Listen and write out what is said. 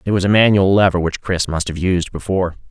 It was a manual lever which Chris must have used before.